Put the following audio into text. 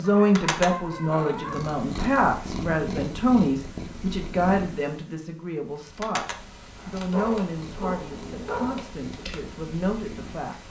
owing to Beppo's knowledge of the mountain paths rather than Tony's, which had guided them to this agreeable spot, though no one in the party except Constance appeared to have noted the fact.